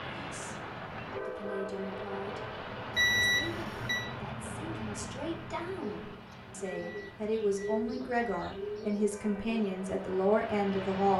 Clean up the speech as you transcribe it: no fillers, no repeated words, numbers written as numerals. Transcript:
Yes, the Canadian replied. That's sinking straight down. Say that it was only Gregor and his companions at the lower end of the hall.